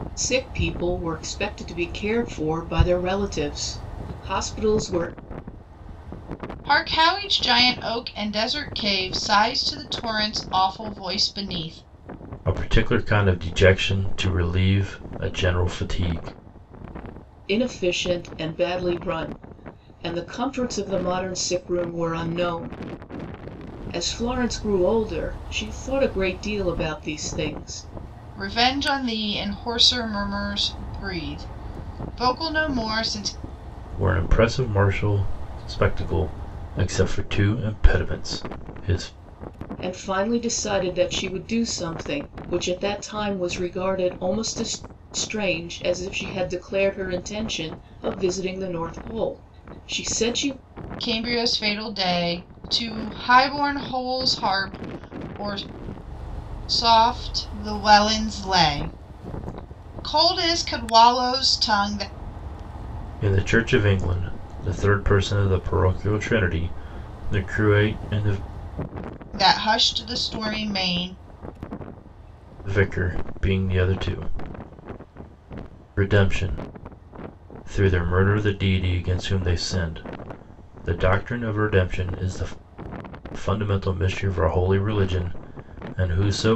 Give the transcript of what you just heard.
Sick people were expected to be cared for by their relatives. Hospitals were... Hark how each giant oak and desert cave sighs to the torrent's awful voice beneath. A particular kind of dejection to relieve a general fatigue. Inefficient and badly run, and the comforts of the modern sick room were unknown. As Florence grew older, she thought a great deal about these things. Revenge on thee in hoarser murmurs breathe, vocal no more since... Were an impressive martial spectacle, except for two impediments, and finally decided that she would do something which at that time was regarded almost as strange as if she had declared her intention of visiting the North Pole. She said she... Cambria's fatal day, to highborn Hole's harp, or soft the Welland's lay. Cold as Cadwallow's tongue that... In the Church of England, the third person of the parochial trinity, the curate and the... that hushed the stormy main, the vicar being the other two. Redemption. Through their murder of the deity against whom they sinned. The doctrine of redemption is the fundamental mystery of our holy religion, and whoso